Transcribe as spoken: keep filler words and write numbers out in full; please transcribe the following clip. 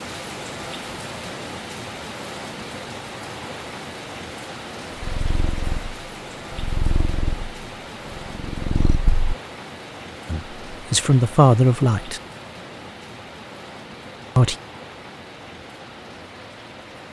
Is from the Father of Light.